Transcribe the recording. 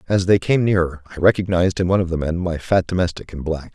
As they came nearer, I recognized in one of the men my fat domestic in black.